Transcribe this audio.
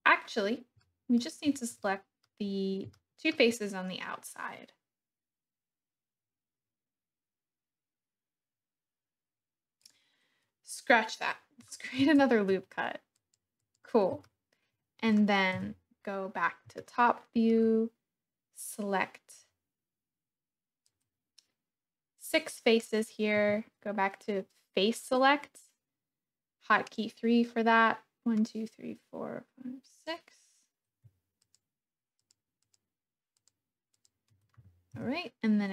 Actually, we just need to select the two faces on the outside. Scratch that. Let's create another loop cut. Cool. And then go back to top view, select 6 faces here, go back to face select, hotkey 3 for that. 1, 2, 3, 4, 5, 6. All right, and then